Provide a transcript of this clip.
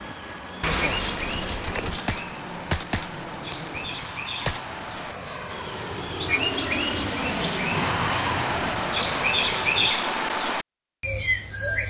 (no speech)